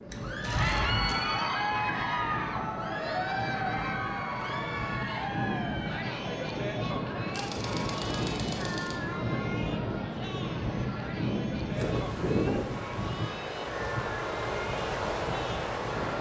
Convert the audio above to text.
(no speech)